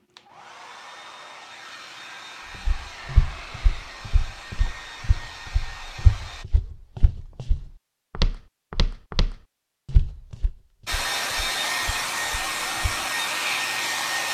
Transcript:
(no speech)